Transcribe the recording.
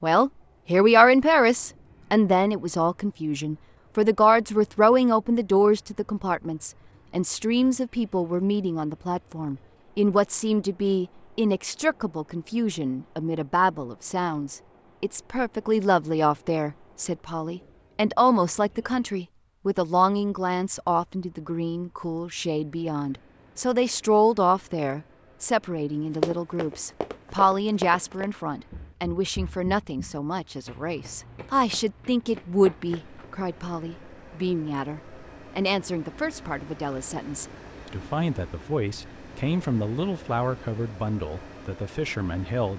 Well, here we are in Paris." And then it was all confusion, for the guards were throwing open the doors to the compartments, and streams of people were meeting on the platform, in what seemed to be inextricable confusion amid a babel of sounds. "It's perfectly lovely off there," said Polly, "and almost like the country," with a longing glance off into the green, cool shade beyond. So they strolled off there, separating into little groups, Polly and Jasper in front, and wishing for nothing so much as a race. "I should think it would be," cried Polly, beaming at her, and answering the first part of Adela's sentence, to find that the voice came from the little flower-covered bundle that the fisherman held